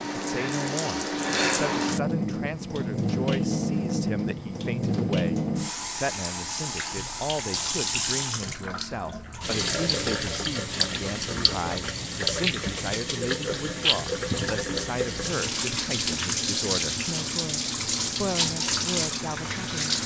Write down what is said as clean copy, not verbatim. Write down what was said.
Say no more. Such a sudden transport of joy seized him that he fainted away. Fetnah and the syndic did all they could to bring him to himself, but as soon as they perceived he began to revive, the syndic desired the lady to withdraw, lest the sight of her should heighten his disorder. "My boy, spoiling us, where'rt thou was happy?